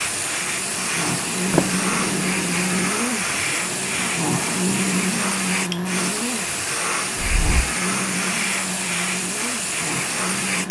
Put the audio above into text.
(no speech)